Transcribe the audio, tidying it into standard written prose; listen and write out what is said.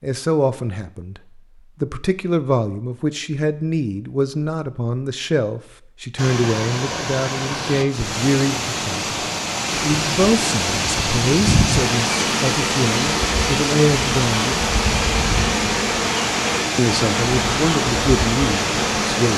as so often happened. The particular volume of which she had need was not upon the shelf. She turned away and looked about in a gaze of weary contempt. "Both sides, I suppose," said Miss Altifiorla, with an air of doubt. "There's something with wonderfully good news,